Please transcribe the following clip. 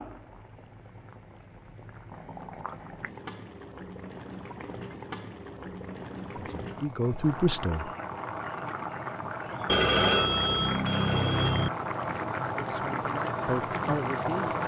So if we go through Bristol, this would be